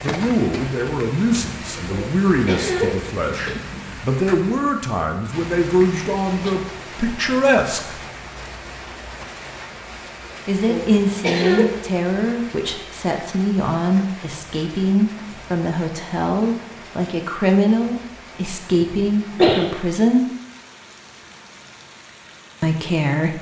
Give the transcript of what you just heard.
As a rule, they were a nuisance and a weariness to the flesh, but there were times when they verged on the picturesque. Is it insane terror which sets me on escaping from the hotel like a criminal escaping from prison? I care.